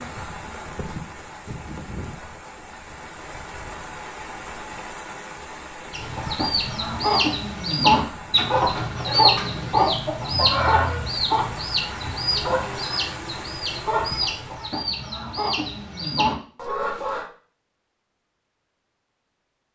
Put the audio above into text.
(no speech)